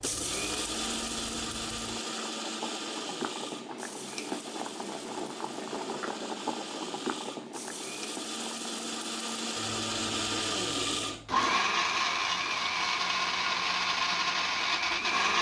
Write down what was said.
(no speech)